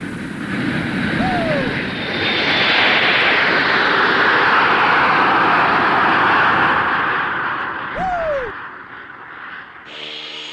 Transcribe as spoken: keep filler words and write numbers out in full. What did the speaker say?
(no speech)